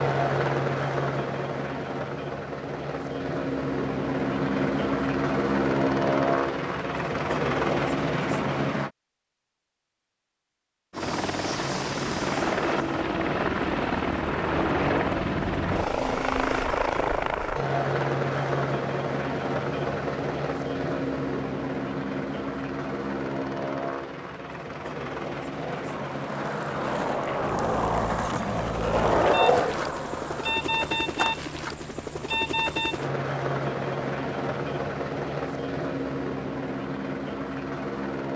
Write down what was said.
(no speech)